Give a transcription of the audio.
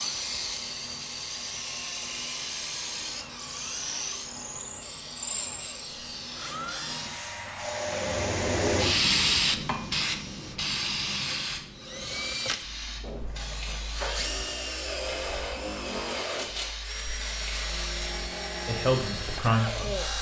It held him to the crime scene.